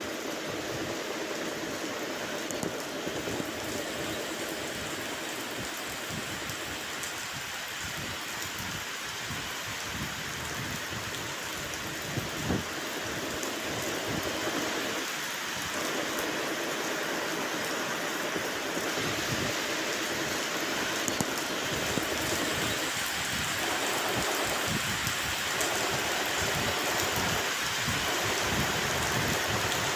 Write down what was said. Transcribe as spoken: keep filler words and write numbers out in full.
(no speech)